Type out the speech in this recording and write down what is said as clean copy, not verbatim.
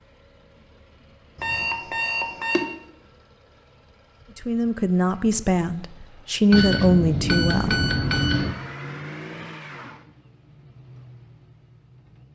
Between them could not be spanned. She knew that only too well.